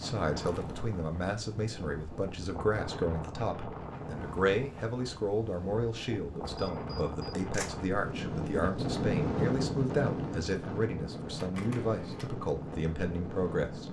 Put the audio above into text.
Sides held up between them a mass of masonry with bunches of grass growing at the top, and a gray, heavily scrolled armorial shield of stone above the apex of the arch with the arms of Spain nearly smoothed out as if in readiness for some new device typical of the impending progress.